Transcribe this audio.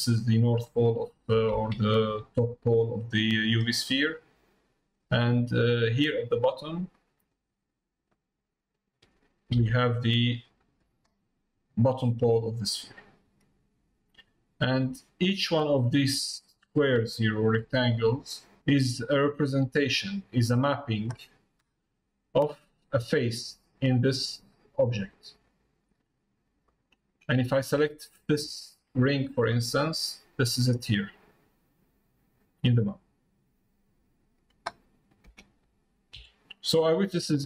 is the north pole of, or the top pole of the UV sphere. And here at the bottom, we have the bottom pole of the sphere. And each one of these squares here, or rectangles, is a representation, is a mapping of a face in this object. And if I select this ring, for instance, this is a tear in the map. So I wish this is